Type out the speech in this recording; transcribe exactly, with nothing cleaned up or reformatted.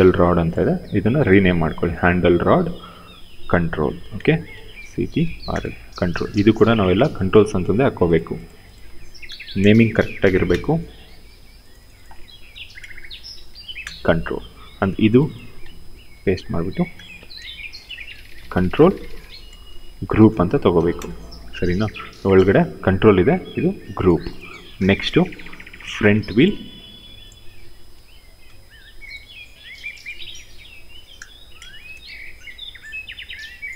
Rod ಅಂತ ಇದೆ, ಇದನ್ನು ರೀನೇಮ್ ಮಾಡ್ಕೊಳ್ಳಿ, handle rod control. Okay, C G R L control. ಇದು ಕೂಡ ನಾವೆಲ್ಲ ಕಂಟ್ರೋಲ್ಸ್ ಅಂತಂದೇ ಹಾಕ್ಕೋಬೇಕು. ನೇಮಿಂಗ್ ಕರೆಕ್ಟಾಗಿರಬೇಕು. ಕಂಟ್ರೋಲ್ ಅಂತ ಇದು ಪೇಸ್ಟ್ ಮಾಡಿಬಿಟ್ಟು ಕಂಟ್ರೋಲ್ ಗ್ರೂಪ್ ಅಂತ ತೊಗೋಬೇಕು. ಸರಿನಾ? ಒಳಗಡೆ ಕಂಟ್ರೋಲ್ ಇದೆ, ಇದು ಗ್ರೂಪ್. Next front wheel,